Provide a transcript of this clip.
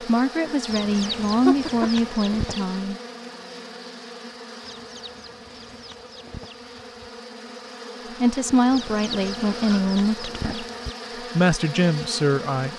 Margaret was ready long before the appointed time. And to smile brightly when anyone looked at her. Master Jim, sir,